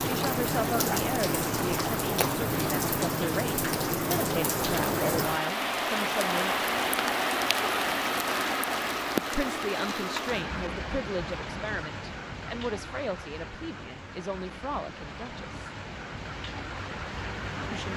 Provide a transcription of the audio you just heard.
She shot herself up in the air against the exceptional circumstance of the race. Then a pace around for a while. Then suddenly, princely unconstraint has the privilege of experiment, and what is frailty in a plebeian is only frolic in a duchess.